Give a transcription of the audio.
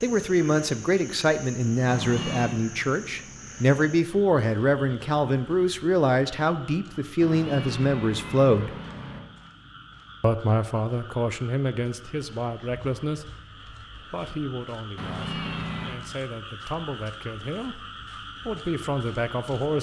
They were 3 months of great excitement in Nazareth Avenue Church. Never before had Reverend Calvin Bruce realized how deep the feeling of his members flowed. But my father cautioned him against his wild recklessness, but he would only laugh and say that the tumble that killed him would be from the back of a horse.